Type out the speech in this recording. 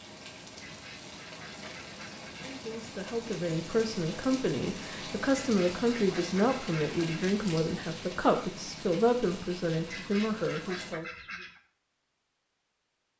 Against the health of any person or company, the custom of the country does not permit you to drink more than half the cup, which is filled up and presented to him or her whose health you